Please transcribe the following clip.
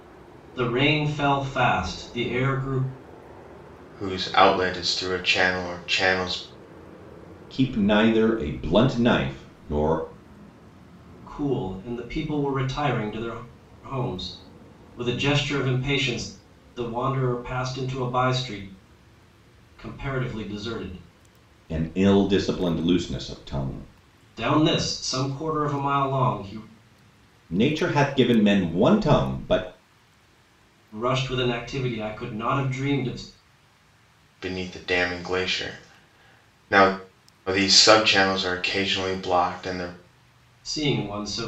The rain fell fast, the air grew... whose outlet is through a channel or channels. Keep neither a blunt knife nor... cool, and the people were retiring to their homes. With a gesture of impatience, the wanderer passed into a by-street, comparatively deserted. An ill-disciplined looseness of tongue. Down this, some quarter of a mile long, he... Nature hath given men one tongue, but... rushed with an activity I could not have dreamed of. Beneath the damming glacier. Now, these sub-channels are occasionally blocked, and they're... seeing one so